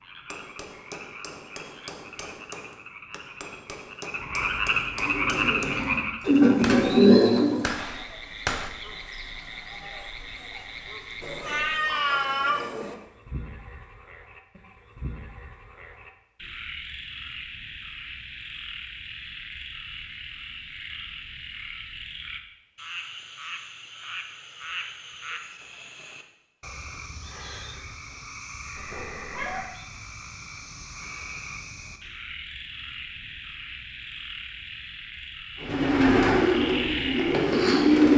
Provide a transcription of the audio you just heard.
(no speech)